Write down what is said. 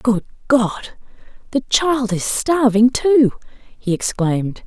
"Good God! The child is starving too!" he exclaimed.